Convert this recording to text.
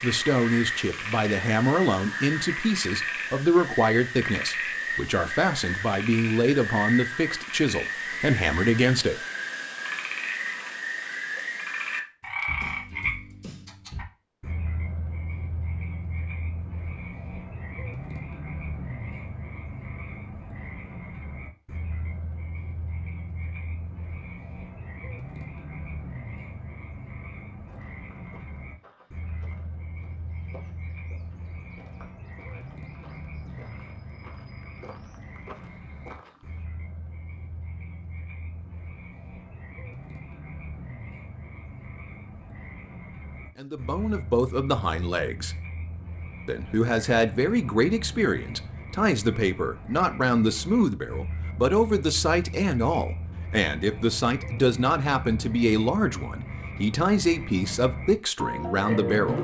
The stone is chipped by the hammer alone into pieces of the required thickness, which are fastened by being laid upon the fixed chisel and hammered against it. And the bone of both of the hind legs. Then, who has had very great experience, ties the paper not round the smooth barrel, but over the sight and all, and if the sight does not happen to be a large one, he ties a piece of thick string round the barrel,